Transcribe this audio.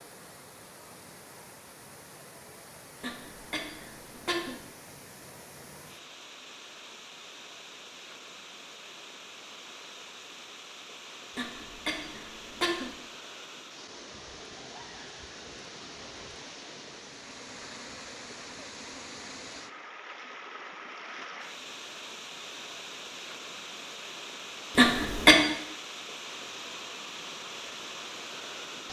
(no speech)